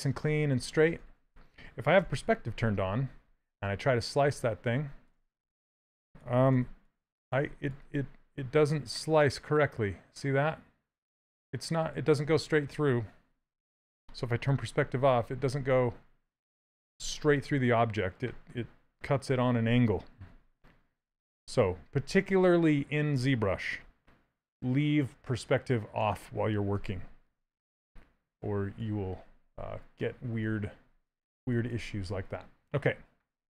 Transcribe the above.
and clean and straight. If I have perspective turned on and I try to slice that thing, it doesn't slice correctly. See that? It doesn't go straight through. So if I turn perspective off, it doesn't go straight through the object. It cuts it on an angle. So, particularly in ZBrush, leave perspective off while you're working, or you will get weird issues like that. Okay,